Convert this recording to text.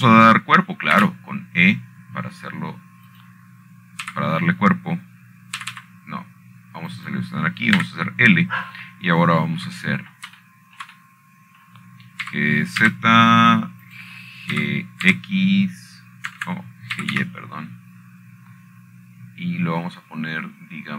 a dar cuerpo, claro, con E para hacerlo, para darle cuerpo. No, vamos a seleccionar aquí, vamos a hacer L y ahora vamos a hacer Z, GX, GY, perdón, y lo vamos a poner, digamos,